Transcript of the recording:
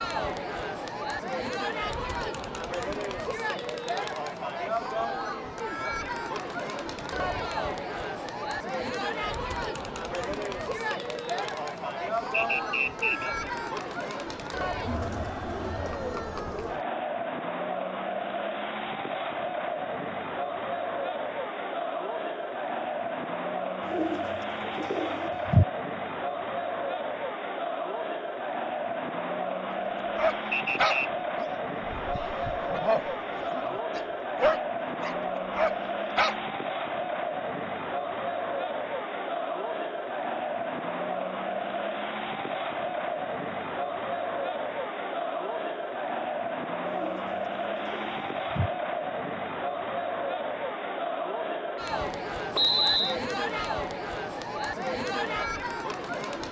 (no speech)